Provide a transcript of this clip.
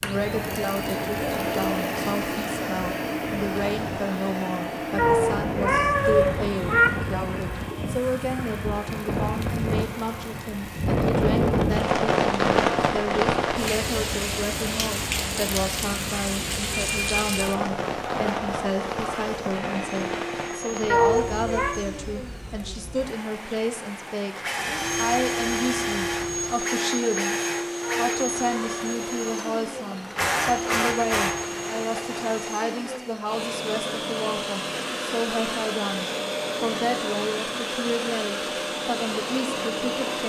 Ragged cloud that drifted down southeast now, and the rain fell no more, but the sun was still pale and clouded. So again they brought him the horn and made much of him, and he drank and then ate, and therewith he led her to a grassy horse that was hard by, and settled down thereon, and himself beside her, and said. So they all gathered thereto, and she stood in her place and spake, I am Gisli of the Shielding. Otto sendeth me to the Hallson, but on the way I was to tell tidings to the houses west of the water, so have I done. For that way was the clear day, but on the east the thicket